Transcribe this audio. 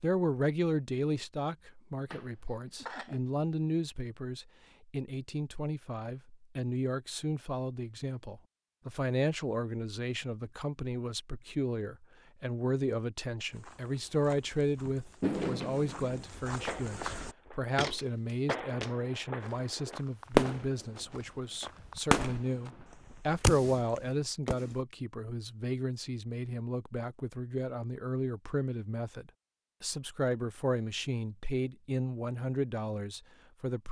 There were regular daily stock market reports in London newspapers in 1825, and New York soon followed the example. The financial organization of the company was peculiar and worthy of attention. Every store I traded with was always glad to furnish goods, perhaps in amazed admiration of my system of doing business, which was certainly new. After a while, Edison got a bookkeeper whose vagrancies made him look back with regret on the earlier primitive method. A subscriber for a machine paid in $100 for the